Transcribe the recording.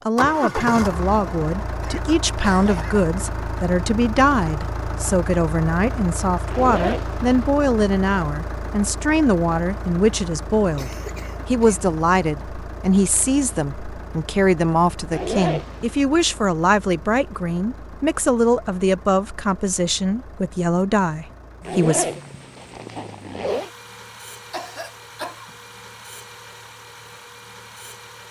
Allow a pound of logwood to each pound of goods that are to be dyed. Soak it overnight in soft water, then boil it an hour, and strain the water in which it is boiled. He was delighted, and he seized them and carried them off to the king. If you wish for a lively bright green, mix a little of the above composition with yellow dye. He was